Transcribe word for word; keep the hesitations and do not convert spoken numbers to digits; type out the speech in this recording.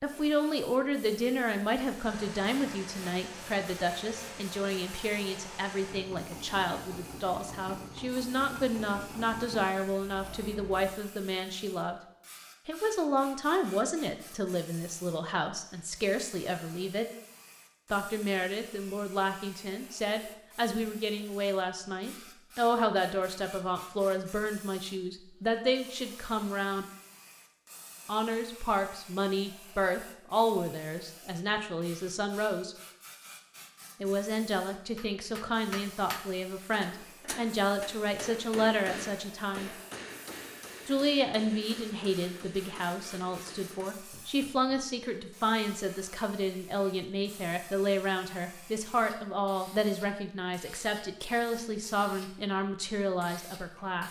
If we'd only ordered the dinner, I might have come to dine with you tonight, cried the Duchess, enjoying and peering into everything like a child with its doll's house. She was not good enough, not desirable enough to be the wife of the man she loved. It was a long time, wasn't it, to live in this little house and scarcely ever leave it? Doctor Meredith and Lord Lackington said, as we were getting away last night. Oh, how that doorstep of Aunt Flora's burned my shoes, that they should come round. Honours, parks, money, birth, all were theirs, as naturally as the sun rose. It was angelic to think so kindly and thoughtfully of a friend, angelic to write such a letter at such a time. Julia envied and hated the big house and all it stood for. She flung a secret defiance at this coveted and elegant Mayfair that lay around her, this heart of all that is recognized, accepted, carelessly sovereign in our materialized upper class.